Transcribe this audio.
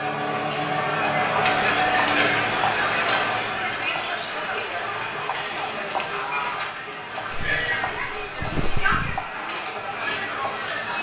(no speech)